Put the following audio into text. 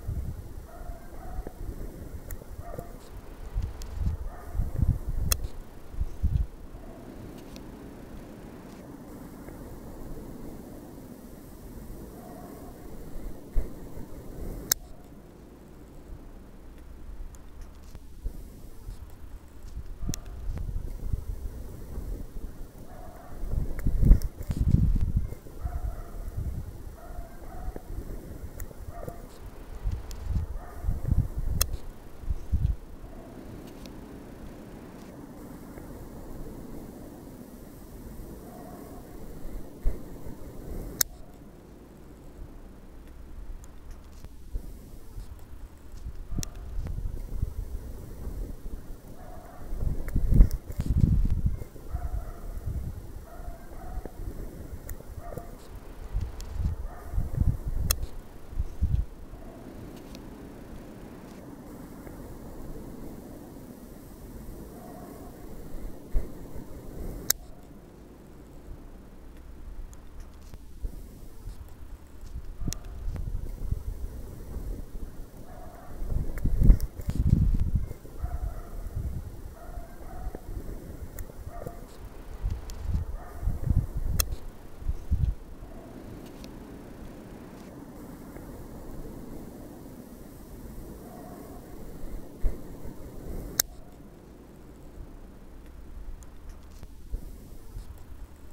(no speech)